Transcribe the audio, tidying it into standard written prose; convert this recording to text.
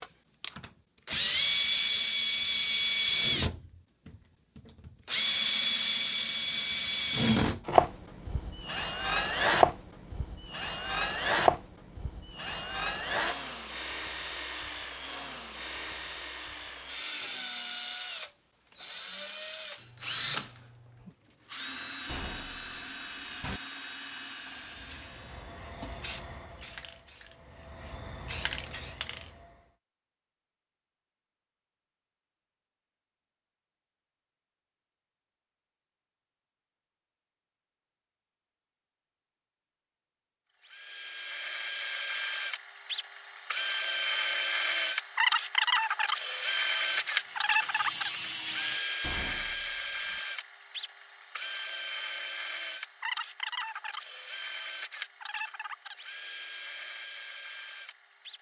(no speech)